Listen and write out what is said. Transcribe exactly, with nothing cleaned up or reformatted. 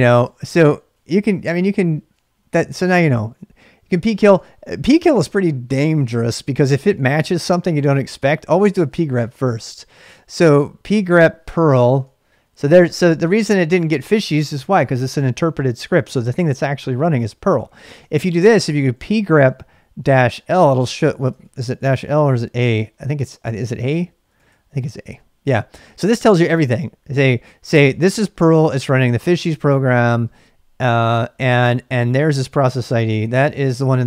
You know, so you can, I mean, you can, that, so now you know, you can P-kill. P-kill is pretty dangerous because if it matches something you don't expect, always do a P-grep first. So P-grep Pearl, so there, so the reason it didn't get fishies is why? Because it's an interpreted script. So the thing that's actually running is Pearl. If you do this, if you do P-grep dash L, it'll show, what, is it dash L or is it A? I think it's, is it A? I think it's A. Yeah. So this tells you everything. Say, say this is Pearl. It's running the fishies program. Uh, and, and there's this process I D. That is the one in